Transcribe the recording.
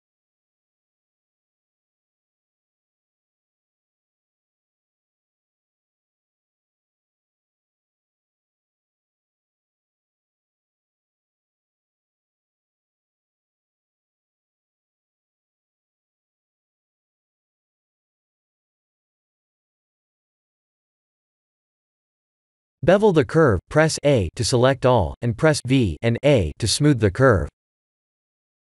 Bevel the curve, press A to select all, and press V and A to smooth the curve.